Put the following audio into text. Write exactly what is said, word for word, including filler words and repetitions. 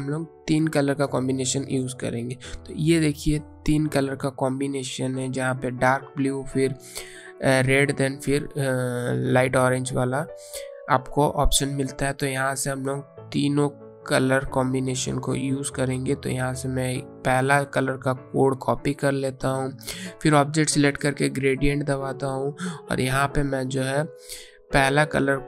हम लोग तीन कलर का कॉम्बिनेशन यूज़ करेंगे। तो ये देखिए तीन कलर का कॉम्बिनेशन है, जहाँ पे डार्क ब्लू, फिर रेड, देन फिर लाइट ऑरेंज वाला आपको ऑप्शन मिलता है। तो यहाँ से हम लोग तीनों कलर कॉम्बिनेशन को यूज़ करेंगे। तो यहाँ से मैं पहला कलर का कोड कॉपी कर लेता हूँ, फिर ऑब्जेक्ट सिलेक्ट करके ग्रेडियंट दबाता हूँ और यहाँ पे मैं जो है पहला कलर